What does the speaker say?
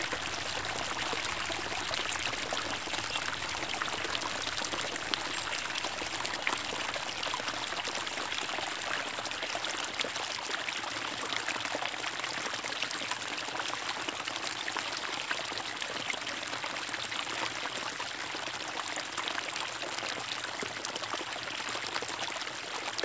(no speech)